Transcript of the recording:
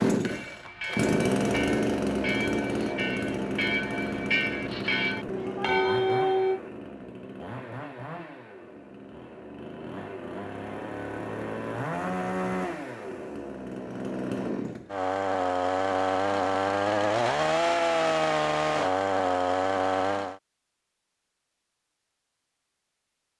(no speech)